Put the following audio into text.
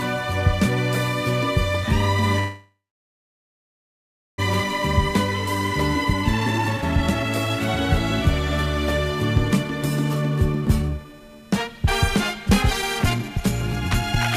(no speech)